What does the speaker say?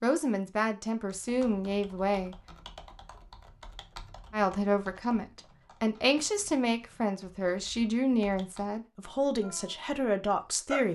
Rosamond's bad temper soon gave way. Child had overcome it, and anxious to make friends with her, she drew near and said, "Of holding such heterodox theories,